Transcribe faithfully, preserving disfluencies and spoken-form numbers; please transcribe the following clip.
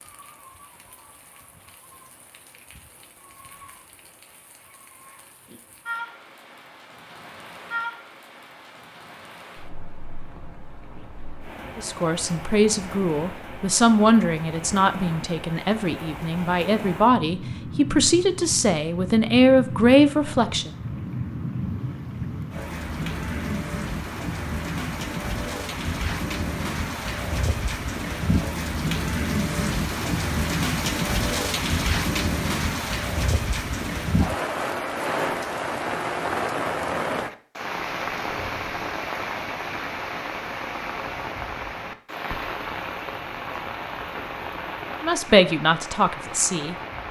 Discourse in praise of gruel, with some wondering at its not being taken every evening by everybody, he proceeded to say, with an air of grave reflection, I must beg you not to talk of the sea.